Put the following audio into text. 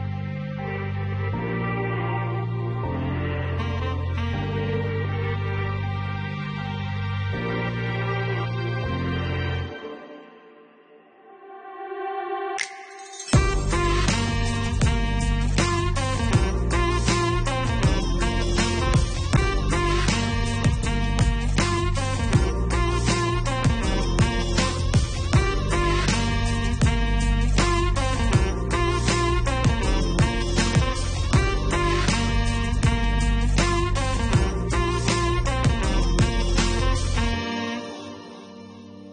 (no speech)